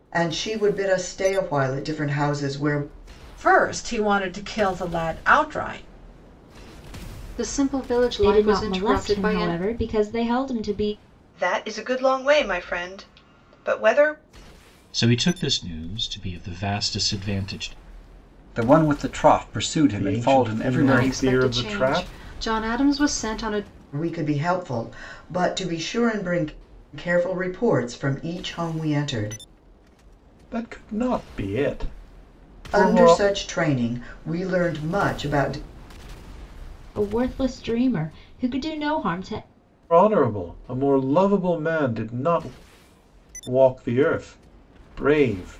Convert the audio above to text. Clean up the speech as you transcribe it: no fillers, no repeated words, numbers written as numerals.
And she would bid us stay a while at different houses where... First, he wanted to kill the lad outright. The simple village life was interrupted by however, because they held him to be... That is a good long way, my friend. But whether... So he took this news to be of the vastest advantage. The one with the trough pursued him and followed him everywhere he expected change. John Adams was sent on a... We could be helpful, but to be sure and bring careful reports from each home we entered. That could not be it. Under such training, we learned much about... A worthless dreamer who could do no harm to... Honorable, a more lovable man did not walk the earth. Brave,